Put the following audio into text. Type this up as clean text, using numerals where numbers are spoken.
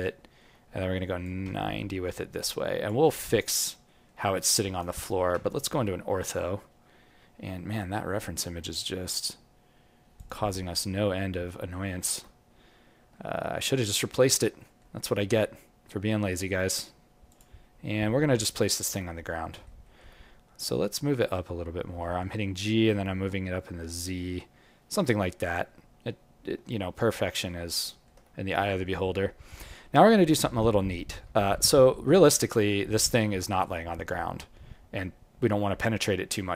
it, and then we're going to go 90 with it this way. And we'll fix how it's sitting on the floor, but let's go into an ortho. And man, that reference image is just causing us no end of annoyance. I should have just replaced it. That's what I get for being lazy, guys. And we're going to just place this thing on the ground. So let's move it up a little bit more. I'm hitting G and then I'm moving it up in the Z, something like that. You know, perfection is in the eye of the beholder. Now we're going to do something a little neat. So realistically, this thing is not laying on the ground, and we don't want to penetrate it too much.